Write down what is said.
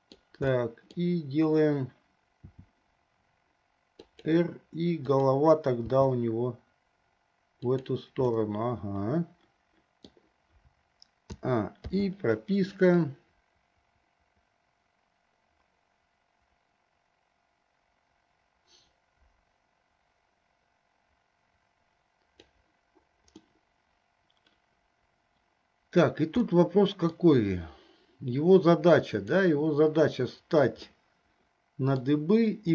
Так, и делаем R, и голова тогда у него в эту сторону. Ага. И прописка. Так, и тут вопрос какой? Его задача, да, его задача встать на дыбы и